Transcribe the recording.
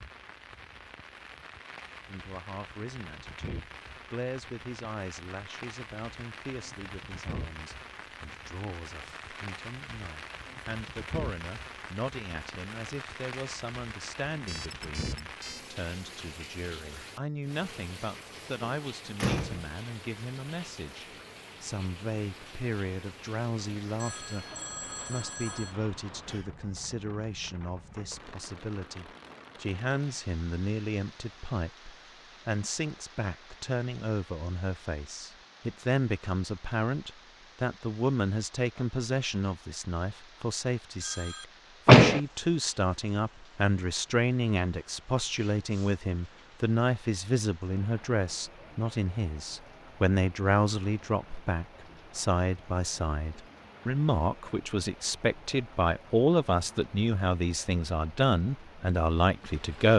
Into a half-risen attitude, glares with his eyes, lashes about him fiercely with his arms, and draws a phantom knife. And the coroner, nodding at him as if there was some understanding between them, turned to the jury. I knew nothing but that I was to meet a man and give him a message. Some vague period of drowsy laughter must be devoted to the consideration of this possibility. She hands him the nearly emptied pipe and sinks back, turning over on her face. It then becomes apparent that the woman has taken possession of this knife for safety's sake, for she too starting up and restraining and expostulating with him, the knife is visible in her dress, not in his, when they drowsily drop back, side by side. Remark which was expected by all of us that knew how these things are done, and are likely to go.